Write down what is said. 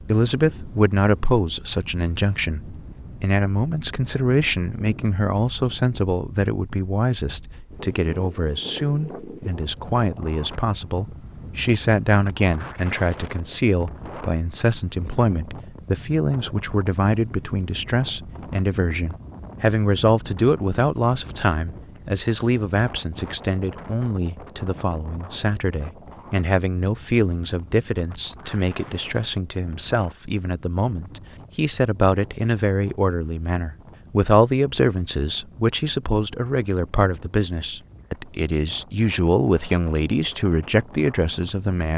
Elizabeth would not oppose such an injunction, and at a moment's consideration making her also sensible that it would be wisest to get it over as soon and as quietly as possible, she sat down again and tried to conceal, by incessant employment, the feelings which were divided between distress and aversion. Having resolved to do it without loss of time, as his leave of absence extended only to the following Saturday, and having no feelings of diffidence to make it distressing to himself even at the moment, he set about it in a very orderly manner, with all the observances which he supposed a regular part of the business. It is usual with young ladies to reject the addresses of the man